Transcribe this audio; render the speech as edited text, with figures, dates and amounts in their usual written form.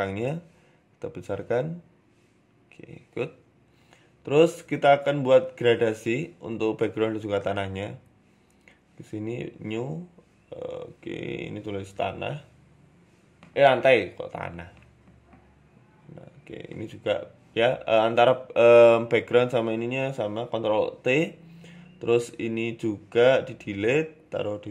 belakangnya kita besarkan. Oke, good. Terus kita akan buat gradasi untuk background dan juga tanahnya. Di sini new. Oke, ini tulis tanah. Lantai kok tanah. Nah, oke, ini juga ya antara background sama ininya sama, Ctrl T. Terus ini juga di delete, taruh di